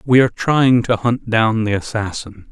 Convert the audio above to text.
We are trying to hunt down the assassin.